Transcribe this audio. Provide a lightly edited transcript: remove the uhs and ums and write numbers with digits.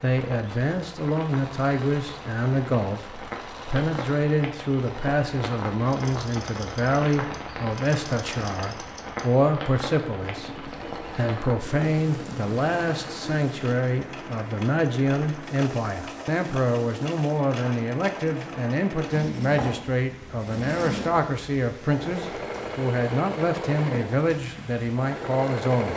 They advanced along the Tigris and the Gulf, penetrated through the passes of the mountains into the valley of Estachar, or Persepolis, and profaned the last sanctuary of the Magian empire. An emperor was no more than the elective and impotent magistrate of an aristocracy of princes, who had not left him a village that he might call his own.